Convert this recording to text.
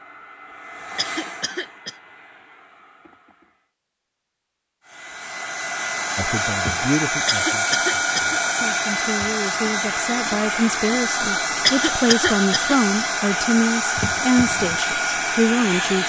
I think that was a beautiful question. Question 2 is, who is upset by a conspiracy? Which placed on the throne are Timaeus, Anastasius? We will choose